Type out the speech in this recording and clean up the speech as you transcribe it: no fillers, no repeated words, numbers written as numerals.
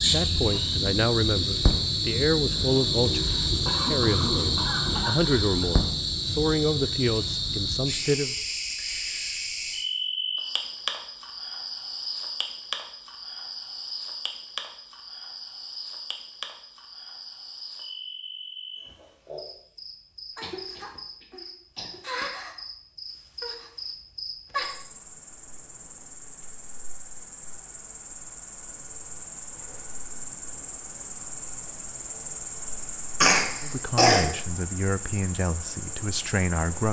At that point, as I now remember, the air was full of vultures, carrion birds, 100 or more, soaring over the fields in some fit of the combinations of European jealousy to restrain our growth.